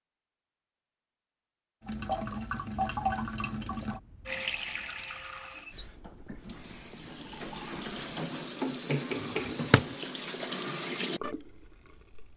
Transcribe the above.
(no speech)